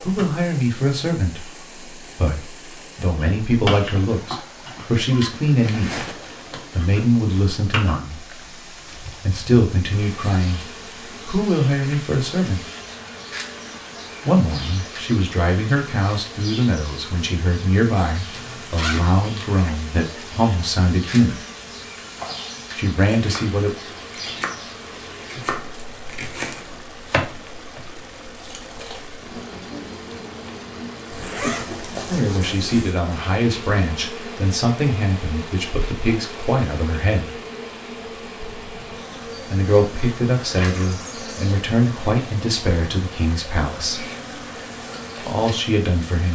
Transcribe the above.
who will hire me for a servant?" But, though many people liked her looks, for she was clean and neat, the maiden would listen to none, and still continued crying, "Who will hire me for a servant?" One morning she was driving her cows through the meadows when she heard nearby a loud groan that almost sounded human. She ran to see what it was. No sooner was she seated on the highest branch than something happened which put the pigs quite out of her head, and the girl picked it up sadly and returned quite in despair to the king's palace. All she had done for him